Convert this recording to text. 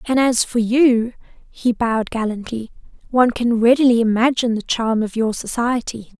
And as for you," he bowed gallantly, "one can readily imagine the charm of your society.